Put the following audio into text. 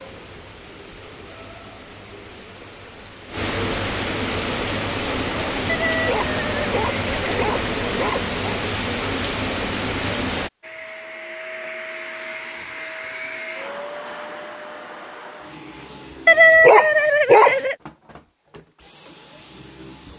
(no speech)